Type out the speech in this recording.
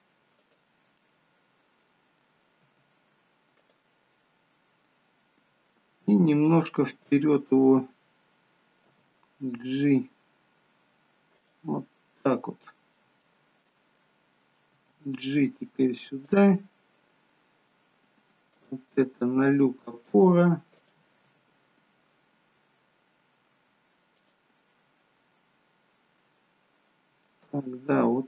И немножко вперед его G. Вот так вот. G теперь сюда. Вот это на люк опора. Так, да, вот